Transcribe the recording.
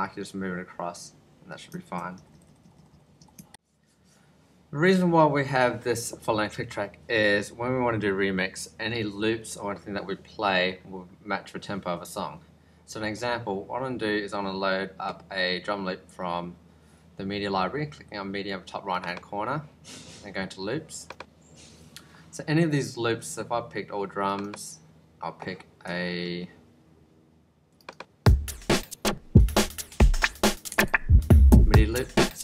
I can just move it across, and that should be fine. The reason why we have this following click track is when we want to do remix, any loops or anything that we play will match the tempo of a song. So an example, what I'm going to do is I'm going to load up a drum loop from the media library, clicking on media up top right hand corner and going to loops. So any of these loops, if I picked all drums, I'll pick a MIDI loop.